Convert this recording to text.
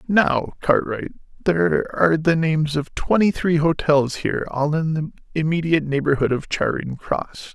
Now, Cartwright, there are the names of 23 hotels here, all in the immediate neighborhood of Charing Cross.